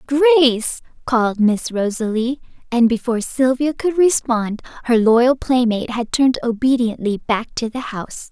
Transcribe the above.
"Grace!" called Miss Rosalie, and before Sylvia could respond, her loyal playmate had turned obediently back to the house.